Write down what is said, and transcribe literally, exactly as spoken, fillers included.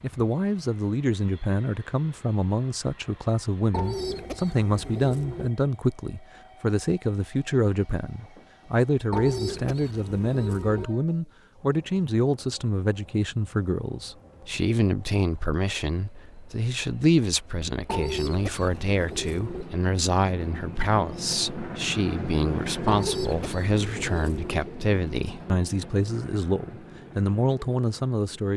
If the wives of the leaders in Japan are to come from among such a class of women, something must be done, and done quickly, for the sake of the future of Japan, either to raise the standards of the men in regard to women, or to change the old system of education for girls. She even obtained permission that he should leave his prison occasionally for a day or two and reside in her palace, she being responsible for his return to captivity. These places is low, and the moral tone of some of the stories